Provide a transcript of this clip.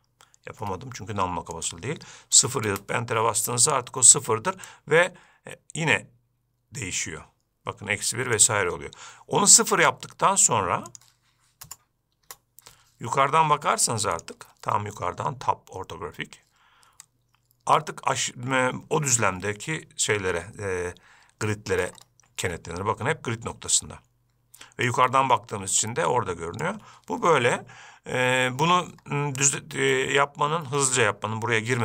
Yapamadım çünkü numlock'a basılı değil. 0 yazıp enter'e bastığınızda artık o 0'dır ve yine değişiyor. Bakın -1 vesaire oluyor. Onu 0 yaptıktan sonra yukarıdan bakarsanız artık tam yukarıdan top ortografik artık o düzlemdeki şeylere gridlere kenetlenir. Bakın hep grid noktasında. Ve yukarıdan baktığımız için de orada görünüyor. Bu böyle. Bunu hızlıca yapmanın, buraya girmesi